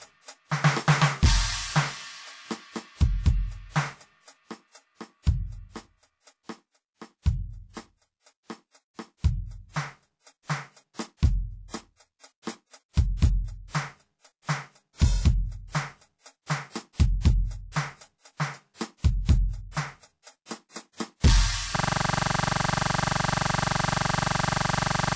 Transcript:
(no speech)